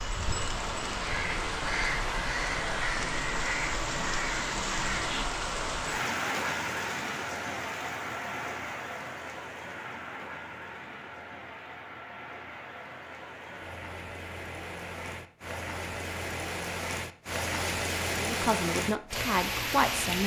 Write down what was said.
Cousin would not tag quite so